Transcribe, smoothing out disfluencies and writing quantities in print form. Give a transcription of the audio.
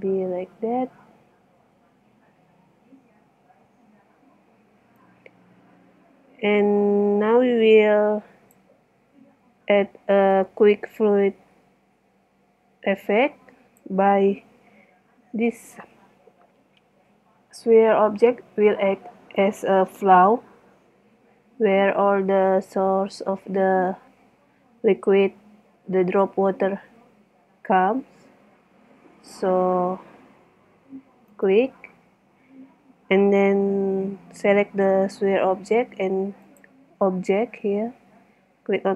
be like that. And now we will add a quick fluid effect by this sphere object will act as a flow where all the source of the liquid, the drop water, comes. So click and then select the sphere object and object here, click on